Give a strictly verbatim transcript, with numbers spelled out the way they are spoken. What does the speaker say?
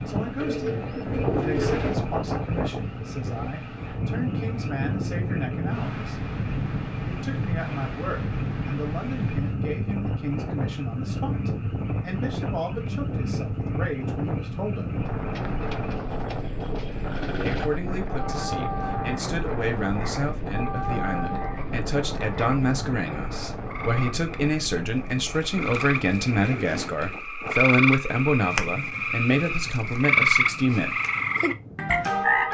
So I ghosted him. They say it's parks and permission, says I. Turn King's man and save your neck and ours. He took me at my word, and the London pimp gave him the King's commission on the spot, and Bishop all but choked himself with rage when he was told of it. He accordingly put to sea, and stood away round the south end of the island, and touched at Don Mascarenhas, where he took in a surgeon, and stretching over again to Madagascar, fell in with Ambonavoula, and made up his complement of sixty men.